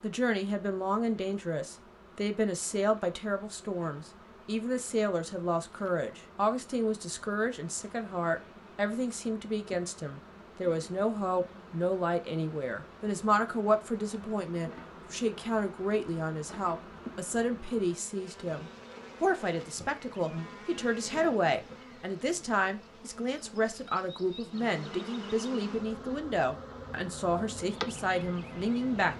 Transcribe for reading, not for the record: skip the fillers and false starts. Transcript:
The journey had been long and dangerous. They had been assailed by terrible storms. Even the sailors had lost courage. Augustine was discouraged and sick at heart. Everything seemed to be against him. There was no hope, no light anywhere. But as Monica wept for disappointment, for she had counted greatly on his help, a sudden pity seized him. Horrified at the spectacle, he turned his head away, and at this time his glance rested on a group of men digging busily beneath the window, and saw her safe beside him, leaning back